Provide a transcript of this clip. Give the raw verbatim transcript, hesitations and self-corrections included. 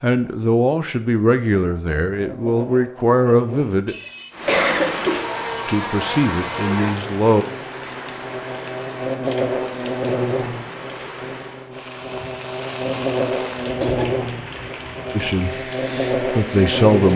And though all should be regular there, it will require a vivid to perceive it in these low. That they seldom